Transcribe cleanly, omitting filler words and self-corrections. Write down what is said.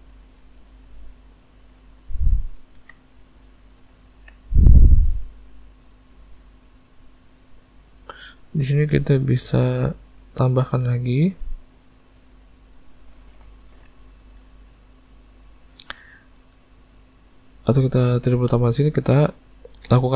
Di sini kita bisa tambahkan lagi. Atau kita tidak perlu tambah sini, kita lakukan